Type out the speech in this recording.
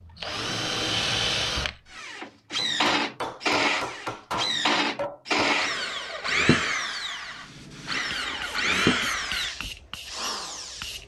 (no speech)